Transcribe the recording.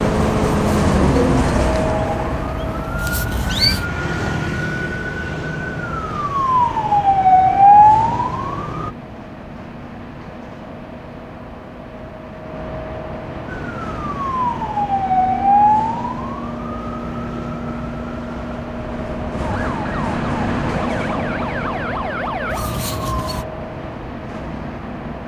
(no speech)